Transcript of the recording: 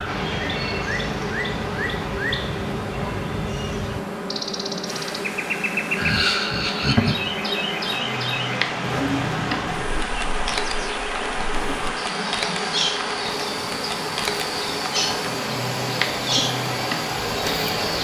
(no speech)